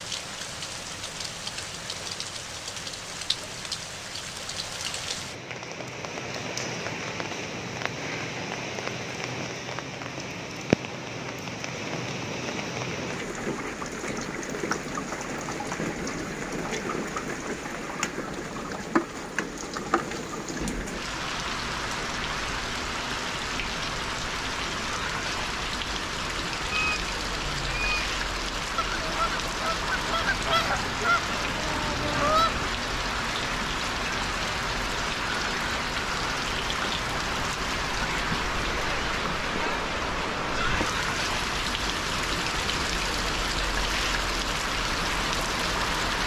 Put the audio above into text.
(no speech)